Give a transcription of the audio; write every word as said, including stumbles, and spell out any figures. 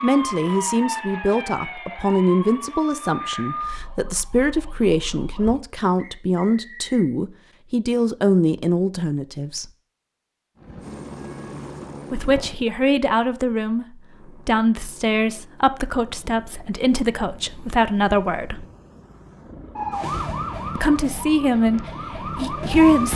Mentally, he seems to be built up upon an invincible assumption that the spirit of creation cannot count beyond two. He deals only in alternatives. With which he hurried out of the room, down the stairs, up the coach steps, and into the coach, without another word. Come to see him and hear him